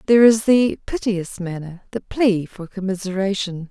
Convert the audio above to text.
There is the piteous manner, the plea for commiseration,